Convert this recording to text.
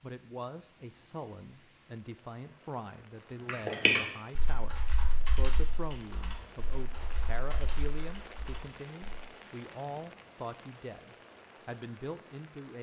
but it was a sullen and defiant bride that they led from the high tower toward the throne room of Odin. "Terra of Helion," he continued, "we all thought you dead, had been built into